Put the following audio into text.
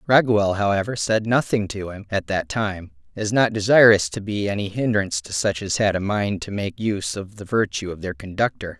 Raguel, however, said nothing to him at that time, as not desirous to be any hindrance to such as had a mind to make use of the virtue of their conductor.